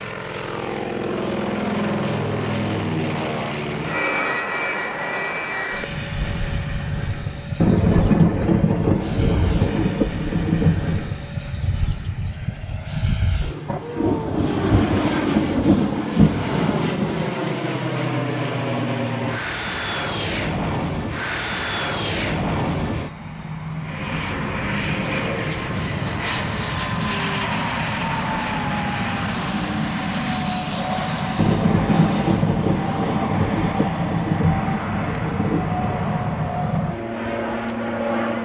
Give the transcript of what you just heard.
(no speech)